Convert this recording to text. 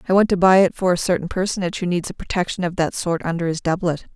I want to buy it for a certain personage who needs a protection of that sort under his doublet.